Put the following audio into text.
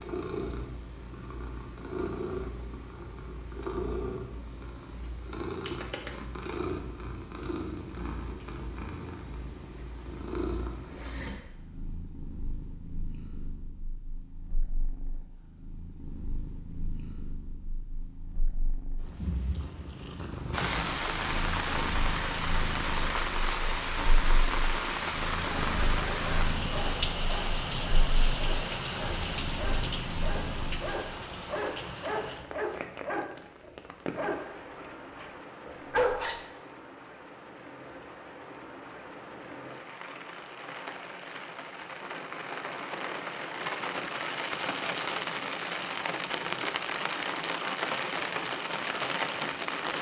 (no speech)